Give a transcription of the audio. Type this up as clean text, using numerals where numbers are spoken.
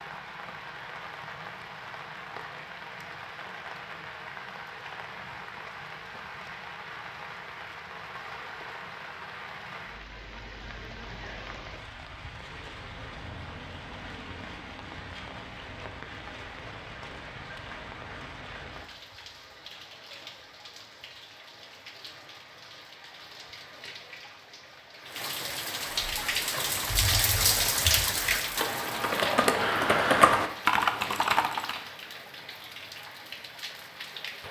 (no speech)